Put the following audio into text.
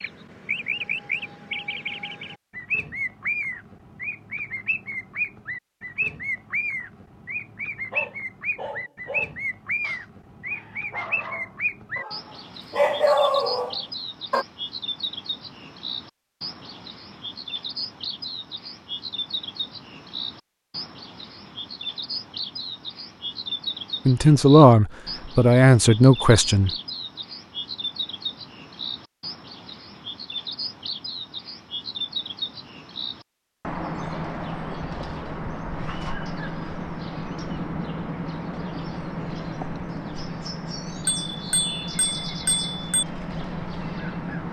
Intense alarm, but I answered no question.